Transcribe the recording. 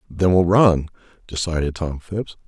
Then we'll run, decided Tom Phipps.